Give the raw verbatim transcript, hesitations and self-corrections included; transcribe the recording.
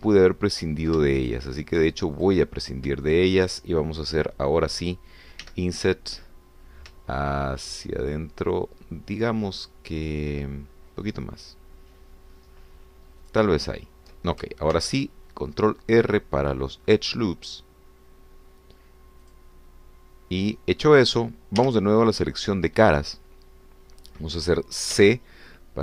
pude haber prescindido de ellas, así que de hecho voy a prescindir de ellas y vamos a hacer ahora sí insert hacia adentro, digamos que un poquito más, tal vez ahí. Ok, ahora sí, control R para los edge loops. Y hecho eso, vamos de nuevo a la selección de caras. Vamos a hacer C